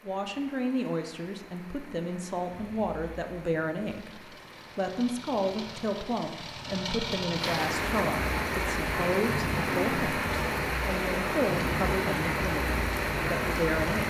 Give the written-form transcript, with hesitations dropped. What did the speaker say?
Wash and drain the oysters and put them in salt and water that will bear an egg. Let them scald till plump and put them in a glass jar. Put some cloves and 4 peppers, and when cold, cover them with vinegar that will bear an egg.